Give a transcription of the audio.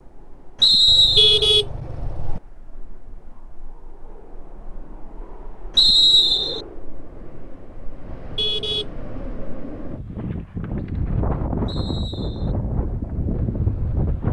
(no speech)